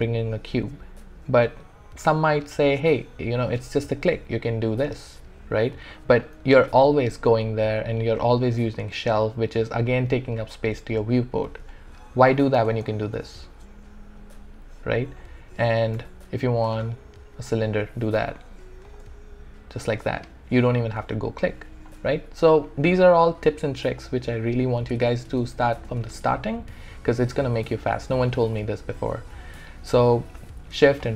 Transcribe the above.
bringing a cube. But some might say, hey, you know, it's just a click, you can do this, right? But you're always going there and you're always using shelf, which is again taking up space to your viewport. Why do that when you can do this, right? And if you want a cylinder, do that just like that. You don't even have to go click, right? So these are all tips and tricks which I really want you guys to start from the starting, because it's going to make you fast. No one told me this before. So shift and